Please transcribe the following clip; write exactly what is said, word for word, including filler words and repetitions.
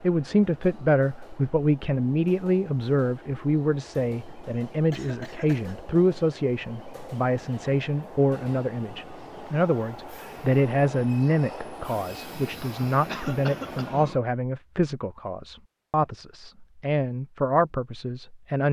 It would seem to fit better with what we can immediately observe if we were to say that an image is occasioned through association by a sensation or another image. In other words, that it has a mnemic cause, which does not prevent it from also having a physical cause, hypothesis, and, for our purposes, an